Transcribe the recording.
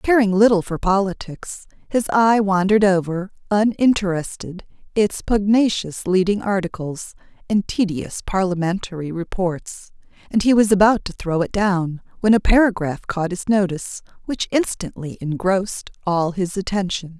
Caring little for politics, his eye wandered over, uninterested, its pugnacious leading articles and tedious parliamentary reports, and he was about to throw it down when a paragraph caught his notice, which instantly engrossed all his attention.